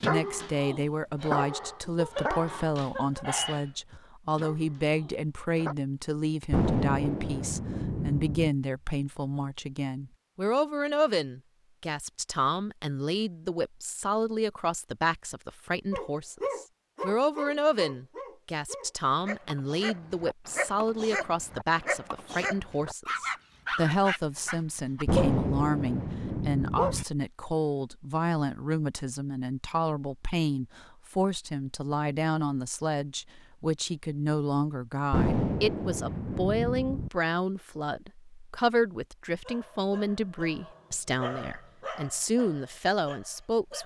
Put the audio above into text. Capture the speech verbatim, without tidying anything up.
Next day they were obliged to lift the poor fellow onto the sledge, although he begged and prayed them to leave him to die in peace and begin their painful march again. "We're over an oven," gasped Tom, and laid the whip solidly across the backs of the frightened horses. "We're over an oven," gasped Tom, and laid the whip solidly across the backs of the frightened horses. The health of Simpson became alarming. An obstinate cold, violent rheumatism, and intolerable pain forced him to lie down on the sledge, which he could no longer guide. It was a boiling brown flood, covered with drifting foam and debris, down there, and soon the fellow and spokes